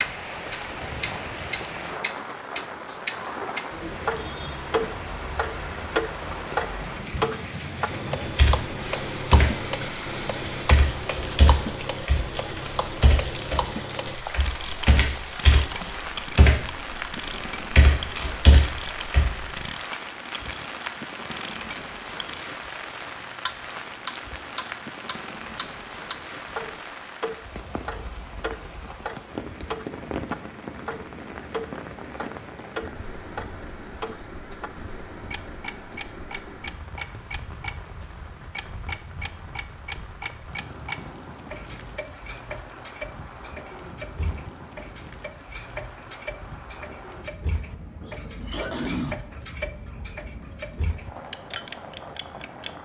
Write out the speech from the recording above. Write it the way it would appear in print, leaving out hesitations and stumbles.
(no speech)